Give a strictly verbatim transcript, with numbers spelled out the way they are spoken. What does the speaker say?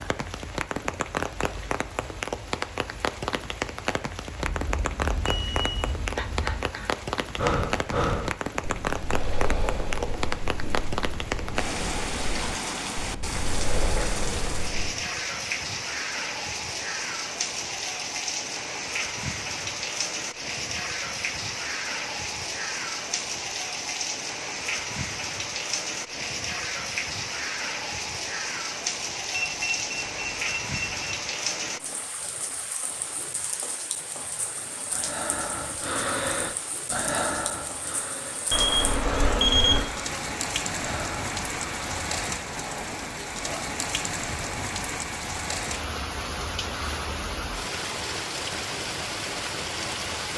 (no speech)